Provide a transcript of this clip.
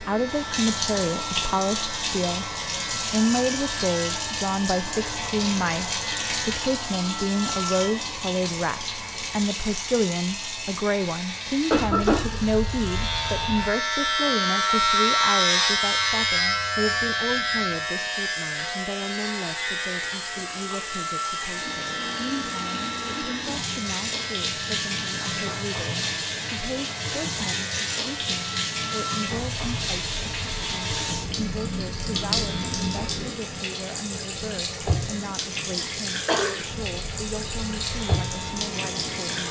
Out of it came a chariot of polished steel, inlaid with gold, drawn by 6 green mice, the coachman being a rose-colored rat, and the postilion a grey one. King Charming took no heed, but conversed with Florina for 3 hours without stopping. "We have been all hired this fortnight, and there are none left that there is absolutely requisite to post them." Meantime, the princess could not escape the thinking of her brooders. She paid sportsmen to sleep him, or eagles and kites to catch him, and vultures to devour him, thus as if he were a little bird, and not a great prince. For the yolk only seemed like a small white coat.